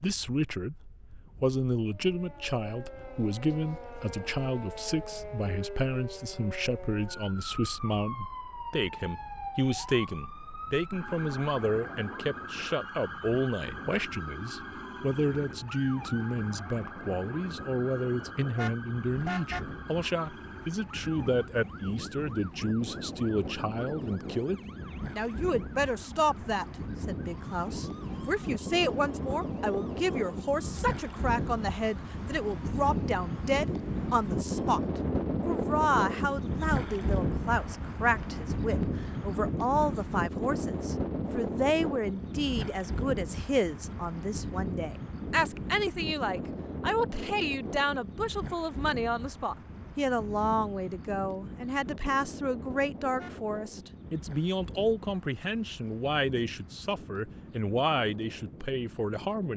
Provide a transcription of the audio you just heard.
This Richard was an illegitimate child who was given as a child of 6 by his parents to some shepherds on the Swiss mountain. Take him. He was taken from his mother and kept shut up all night. Question is whether that's due to men's bad qualities or whether it's inherent in their nature. Alasha, is it true that at Easter the Jews steal a child and kill it? Now you had better stop that, said Big Klaus. For if you say it once more, I will give your horse such a crack on the head that it will drop down dead on the spot. Hurrah! How loudly little Klaus cracked his whip over all the 5 horses, for they were indeed as good as his on this one day. Ask anything you like. I will pay you down a bushelful of money on the spot. He had a long way to go and had to pass through a great dark forest. It's beyond all comprehension why they should suffer and why they should pay for the harm